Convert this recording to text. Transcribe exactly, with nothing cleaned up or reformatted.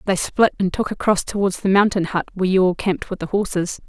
They split and took across towards the mountain hut where you all camped with the horses.